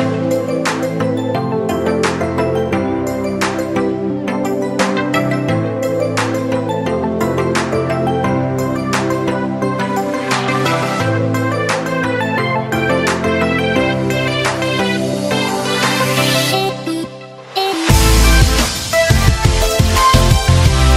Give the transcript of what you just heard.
(no speech)